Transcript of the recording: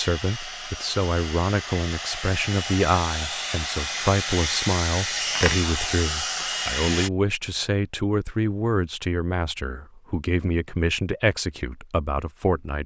servant, with so ironical an expression of the eye and so frightful a smile that he withdrew. "I only wish to say 2 or 3 words to your master, who gave me a commission to execute about a fortnight